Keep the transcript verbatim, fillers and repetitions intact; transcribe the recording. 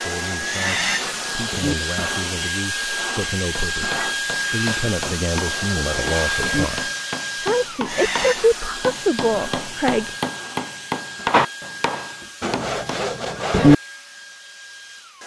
for new tasks, teaching them the rashes of the youth, but to no purpose. The lieutenant began to seem at a loss of thought. Chelsea, it can't be possible, Craig.